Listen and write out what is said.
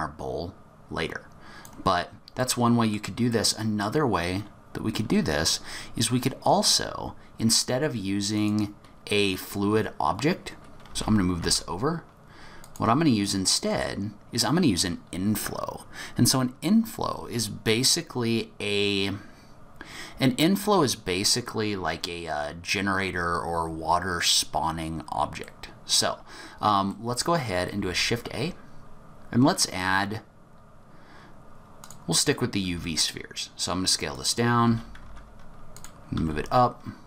our bowl later. But that's one way you could do this. Another way that we could do this is we could also, instead of using a fluid object, so I'm going to move this over, what I'm going to use instead is I'm going to use an inflow. And so an inflow is basically like a generator or water spawning object. So let's go ahead and do a Shift-A, and let's add, we'll stick with the UV spheres. So I'm going to scale this down, move it up,